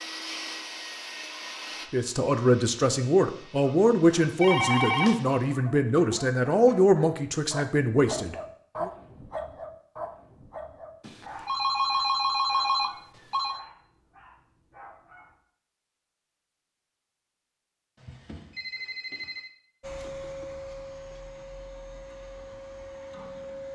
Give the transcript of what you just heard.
It's to utter a distressing word. A word which informs you that you've not even been noticed and that all your monkey tricks have been wasted.